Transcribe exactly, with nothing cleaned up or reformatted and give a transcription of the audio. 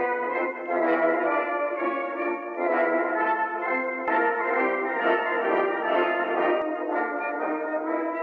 (no speech)